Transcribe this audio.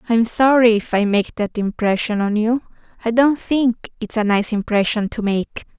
I'm sorry if I make that impression on you. I don't think it's a nice impression to make.